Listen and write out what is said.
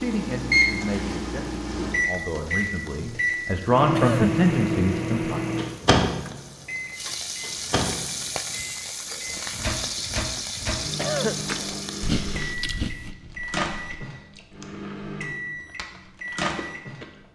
Leading instances may be accepted, although unreasonably, as drawn from contingencies and pockets.